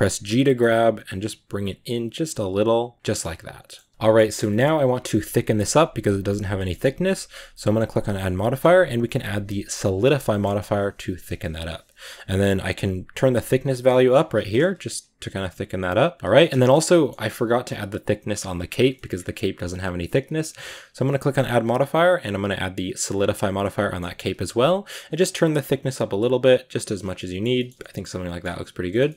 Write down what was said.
Press G to grab and just bring it in just a little, just like that. All right, so now I want to thicken this up because it doesn't have any thickness. So I'm going to click on Add Modifier, and we can add the Solidify modifier to thicken that up. And then I can turn the thickness value up right here just to kind of thicken that up. All right, and then also I forgot to add the thickness on the cape because the cape doesn't have any thickness. So I'm going to click on Add Modifier, and I'm going to add the Solidify modifier on that cape as well, and just turn the thickness up a little bit, just as much as you need. I think something like that looks pretty good.